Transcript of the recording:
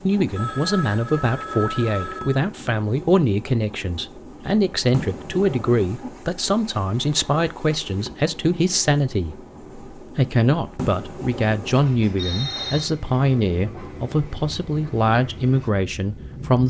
Newbigin was a man of about 48, without family or near connections, and eccentric to a degree that sometimes inspired questions as to his sanity. I cannot but regard John Newbigin as the pioneer of a possibly large immigration from